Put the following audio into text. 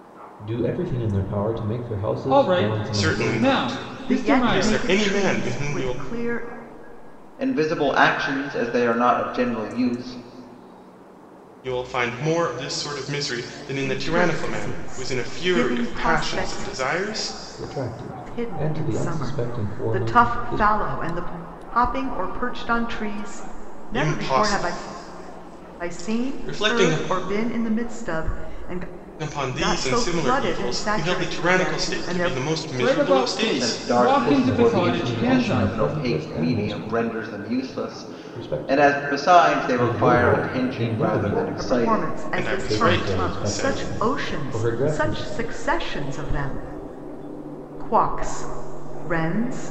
Do everything in their power to make their houses, All right. dwellings, and Certainly Now, Mr. Is there any man with whom we will... clear and visible actions as they are not of general use. You will find more of this sort of misery than in the tyrannical man, who is in a fury of passions and desires. Attractive. Hidden and to the unsuspecting foreigner, the tough fallow and the hopping or perched on trees. Never before have I seen, heard, or been in the midst of, and upon these and similar evils, beheld the tyrannical state to be the most miserable of states. Darkness or the intention of an opaque medium renders them useless, and as besides they require attention rather than exciting. And I was right. Such oceans, such successions of them. Quawks, wrens,